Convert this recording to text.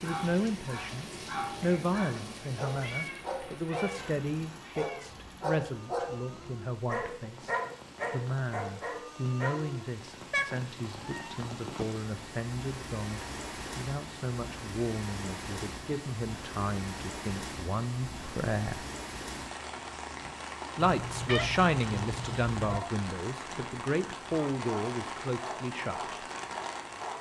There was no impatience, no violence in her manner, but there was a steady, fixed, resolute look in her white face. The man who, knowing this, sent his victim before an offended God, without so much warning as would have given him time to think one prayer. Lights were shining in Mr. Dunbar's windows, but the great hall door was closely shut.